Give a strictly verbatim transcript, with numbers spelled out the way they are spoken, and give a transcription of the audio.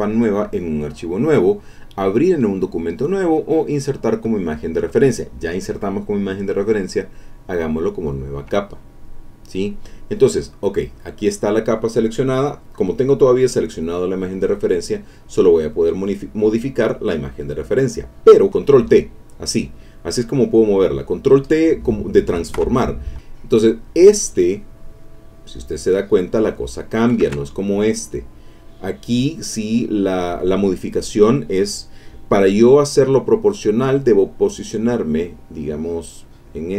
pan nueva en un archivo nuevo, abrir en un documento nuevo o insertar como imagen de referencia. Ya insertamos como imagen de referencia, hagámoslo como nueva capa, ¿sí? Entonces, ok, aquí está la capa seleccionada. Como tengo todavía seleccionado la imagen de referencia, solo voy a poder modificar la imagen de referencia. Pero control T, así. Así es como puedo moverla. control T como de transformar. Entonces, este, si usted se da cuenta, la cosa cambia, no es como este. Aquí sí la, la modificación es, para yo hacerlo proporcional, debo posicionarme, digamos, en